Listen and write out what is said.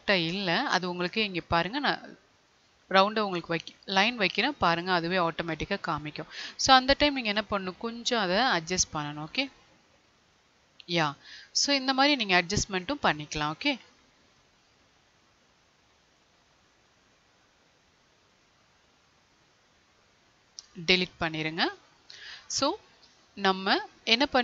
கரெக்டாக இல்லை. அது உங்களுக்கு இங்கே பாருங்கள், நான் ரவுண்டை உங்களுக்கு லைன் வைக்கிறேன் பாருங்கள், அதுவே ஆட்டோமேட்டிக்காக காமிக்கும். ஸோ அந்த டைம் நீங்கள் என்ன பண்ணணும், கொஞ்சம் அதை அட்ஜஸ்ட் பண்ணணும். ஓகே, யா. ஸோ இந்த மாதிரி நீங்கள் அட்ஜஸ்ட்மெண்ட்டும் பண்ணிக்கலாம். ஓகே, டெலிட் பண்ணிடுங்க. ஸோ நம்ம என்ன